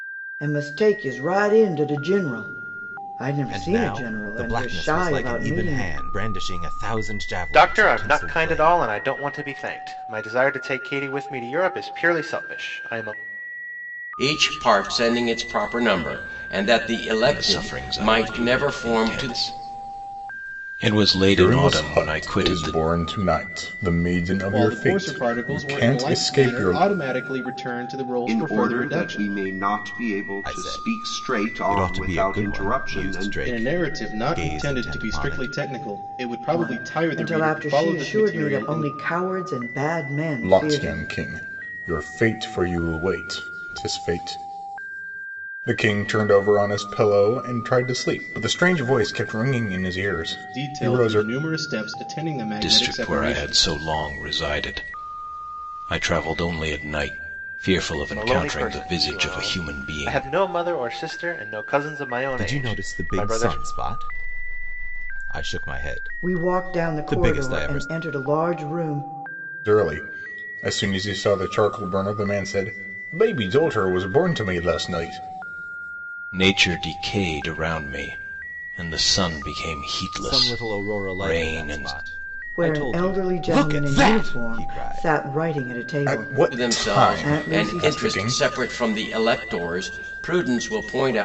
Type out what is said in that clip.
and must take yez right in to the Gineral. I'd never seen a general, and was shy about meeting him. Brandishing 1,000 javelins. Doctor, I'm not kind at all, and I don't want to be thanked. My desire to take Katie with me to Europe is purely selfish. I am a... Each part sending its proper number, and that the elected might never form to... It was late in autumn when I quitted the... born tonight, the maiden of your fate. You can't escape your... automatically return to the roles for further reduction. In order that we may not be able to speak straight on without interruption and... In a narrative not intended to be strictly technical, it would probably tire the reader to follow this material... Until after she assured me that only cowards and bad men... Loxian King, your fate for you will wait. 'Tis fate. The king turned over on his pillow and tried to sleep, but the strange voice kept ringing in his ears. Detailed the numerous steps attending the magnetic district where I had so long resided. I traveled only at night, fearful of encountering the visage of a human being. I have no mother or sister and no cousins of my own age. Did you notice the big sunspot? I shook my head. We walked down the corridor and entered a large room. Early. As soon as he saw the charcoal burner, the man said, "Baby daughter was born to me last night." Nature decayed around me, and the sun became heatless. Some little aurora light rain and where an elderly gentleman in uniform sat writing at a table. At what themselves, and interest separate from the electors, prudence will point out